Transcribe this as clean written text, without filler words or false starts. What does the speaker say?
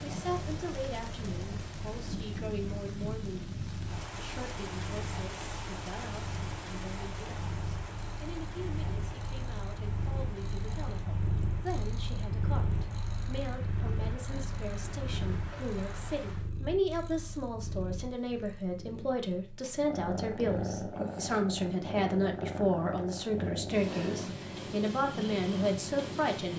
We sat until late afternoon, Halsey growing more and more moody. Shortly before 6, he got up and came over into the house, and in a few minutes he came out and called me to the telephone. Then she had a card, mailed from Madison Square Station, New York City. Many of the small stores in the neighborhood employed her to send out their bills. Miss Armstrong had had the night before on the circular staircase, and about the man who had so frightened